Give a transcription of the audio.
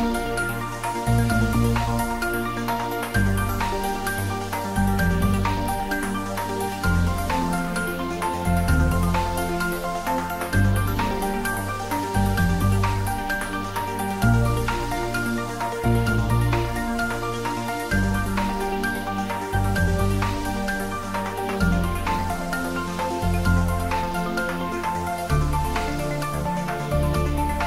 (no speech)